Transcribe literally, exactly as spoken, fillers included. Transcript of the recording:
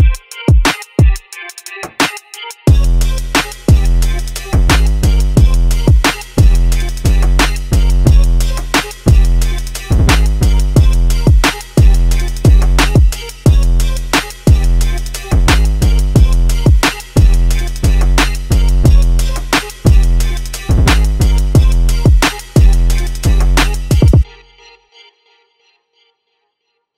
(no speech)